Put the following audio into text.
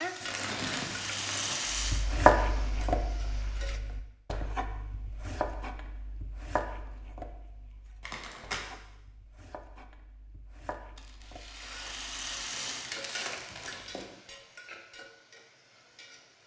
(no speech)